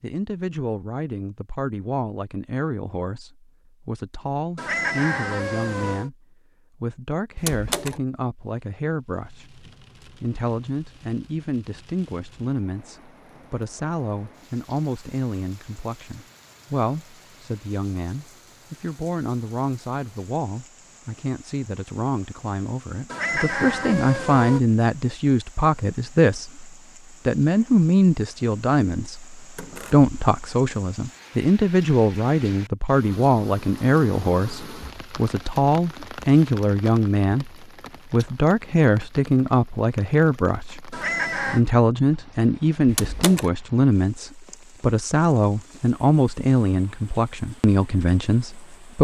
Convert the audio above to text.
The individual riding the party wall like an aerial horse was a tall, angular young man with dark hair sticking up like a hairbrush, intelligent and even distinguished lineaments, but a sallow and almost alien complexion. "Well," said the young man, "if you're born on the wrong side of the wall, I can't see that it's wrong to climb over it. The first thing I find in that disused pocket is this, that men who mean to steal diamonds don't talk socialism." The individual riding the party wall like an aerial horse was a tall, angular young man with dark hair sticking up like a hairbrush, intelligent and even distinguished lineaments, but a sallow and almost alien complexion. Conventions,